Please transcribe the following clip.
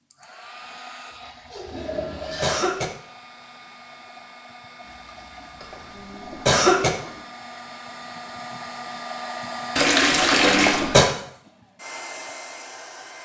(no speech)